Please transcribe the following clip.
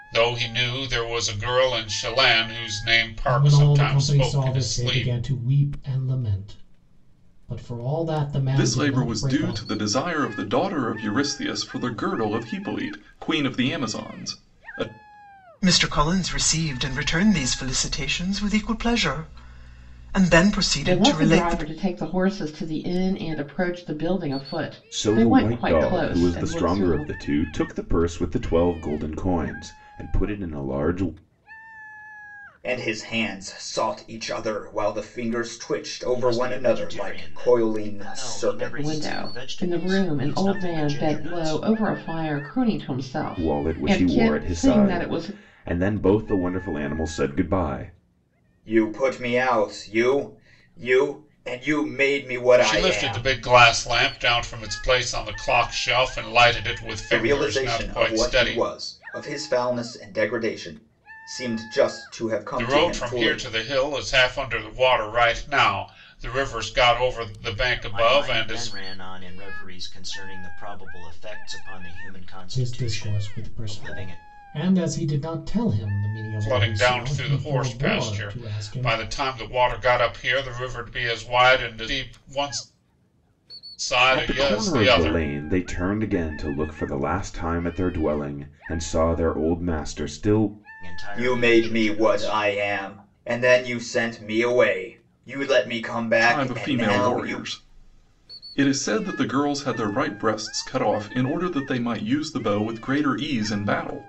though he knew there was a girl in Chelan whose name Park sometimes spoke in his sleep. They began to weep and lament. But for all that, the man this labor was due to the desire of the daughter of Eurystheus for the girdle of Hippolyte, queen of the Amazons. Mr. Collins received and returned these felicitations with equal pleasure, and then proceeded to relate the driver to take the horses to the inn and approach the building afoot. So they the white dog, who was the stronger of the two, took the purse with the 12 golden coins and put it in a large... And his hands sought each other while the fingers twitched over one another like coiling serpents. Window. In the room, an old man bent low over a fire, crooning to himself. Wallet which he wore at his side. And then both the wonderful animals said goodbye. You put me out, you, and you made me what I am. She lifted the big glass lamp down from its place on the clock shelf and lighted it with fingers not quite steady. The realization of what he was, of his foulness and degradation, seemed just to have come to him. The road from here to the hill is half under the water right now. The river's got over the bank above and is... ran on in reveries concerning the probable effects upon the human constitution of living it. And as he did not tell him the meaning of flooding down through the horse pasture. By the time the water got up here, the river would be as wide and as deep one side as the other. At the corner of the lane, they turned again to look for the last time at their dwelling, and saw their old master still... You made me what I am, and then you sent me away. You let me come back, and now warriors. It is said that the girls had their right breasts cut off in order that they might use the bow with greater ease in battle.